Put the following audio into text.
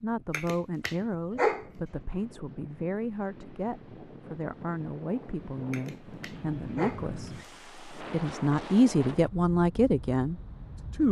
Not the bow and arrows, but the paints will be very hard to get, for there are no white people near. And the necklace. It is not easy to get one like it again.